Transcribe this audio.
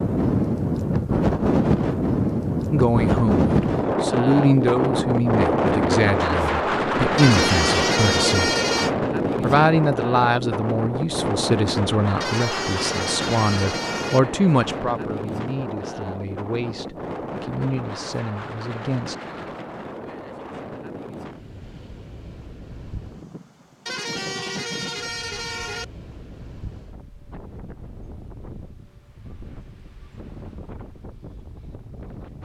Going homeward, saluting those whom he met with exaggerated but inoffensive courtesy, providing that the lives of the more useful citizens were not recklessly squandered or too much property needlessly laid waste. The community sentiment was against